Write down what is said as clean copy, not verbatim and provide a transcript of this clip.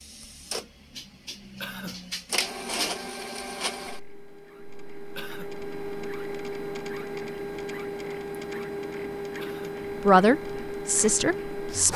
Brother? Sister?